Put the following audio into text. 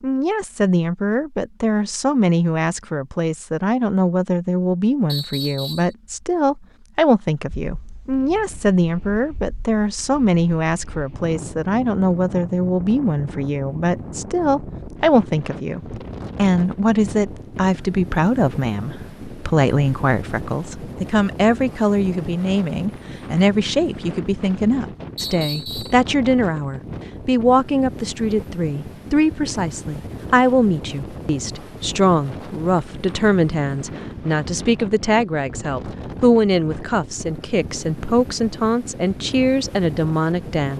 Yes, said the emperor, but there are so many who ask for a place that I don't know whether there will be one for you, but still, I will think of you. Yes, said the emperor, but there are so many who ask for a place that I don't know whether there will be one for you, but still, I will think of you. And what is it I've to be proud of, ma'am? Politely inquired Freckles. They come every color you could be naming, and every shape you could be thinking up. Stay. That's your dinner hour. Be walking up the street at 3. 3 precisely. I will meet you. East. Strong, rough, determined hands, not to speak of the tag rags help, who went in with cuffs and kicks and pokes and taunts and cheers and a demonic dance.